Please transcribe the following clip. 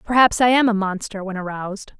Perhaps I am a monster when aroused.